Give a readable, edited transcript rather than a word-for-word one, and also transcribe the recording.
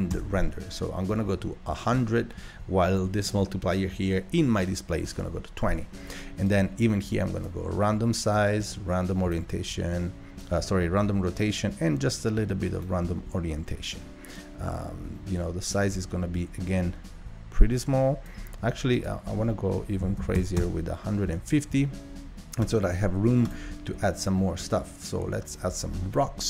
the render. So I'm going to go to 100, while this multiplier here in my display is going to go to 20. And then even here I'm going to go random size, random orientation, random rotation, and just a little bit of random orientation. You know, the size is going to be again pretty small. Actually, I want to go even crazier with 150, and so that I have room to add some more stuff. So let's add some rocks.